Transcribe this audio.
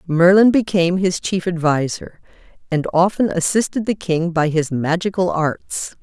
Merlin became his chief advisor and often assisted the king by his magical arts.